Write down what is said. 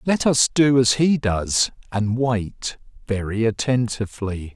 Let us do as he does and wait very attentively.